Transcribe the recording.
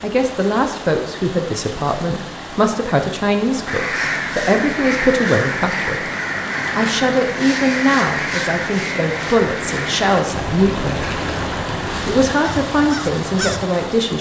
I guess the last folks who had this apartment must have had a Chinese cook, for everything is put away backward. I shudder even now as I think of those bullets and shells at Newport. It was hard to find things and get the right dishes